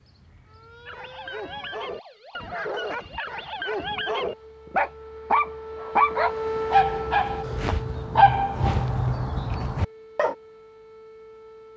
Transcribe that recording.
(no speech)